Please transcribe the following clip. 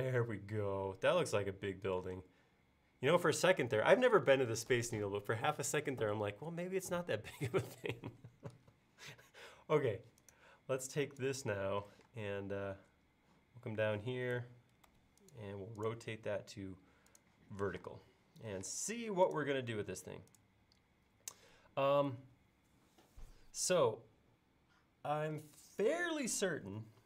There we go. That looks like a big building. You know, for a second there, I've never been to the Space Needle, but for half a second there, I'm like, well, maybe it's not that big of a thing. Okay, let's take this now and we'll come down here and we'll rotate that to vertical and see what we're gonna do with this thing. So I'm fairly certain